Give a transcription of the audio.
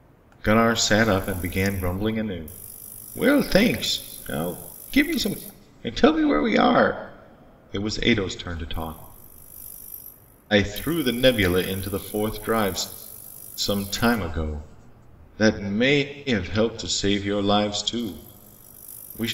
Gunnar sat up and began grumbling anew. "Well, thanks. Now, give me some and tell me where we are." It was Ado's turn to talk. "I threw the nebula into the 4th drive some time ago. That may have helped to save your lives too.